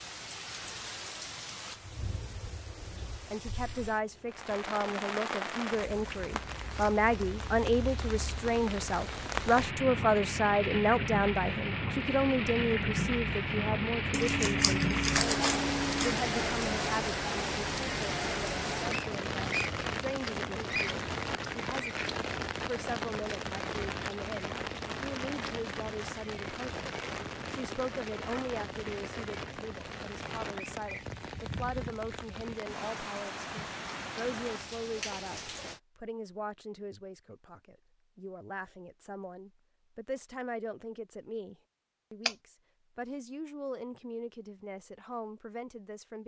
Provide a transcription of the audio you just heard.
And he kept his eyes fixed on Tom with a look of eager inquiry, while Maggie, unable to restrain herself, rushed to her father's side and knelt down by him. She could only dimly perceive that he had more traditions than his. It had become his habit to strange as it may feel. He hesitated for several minutes after he had come in. He alluded to his daughter's sudden departure. She spoke of it only after they were seated at the table, but his father was silent. The flood of emotion hemmed in all power of speech. Rosier slowly got up, putting his watch into his waistcoat pocket. "You are laughing at someone, but this time I don't think it's at me." 3 weeks, but his usual incommunicativeness at home prevented this from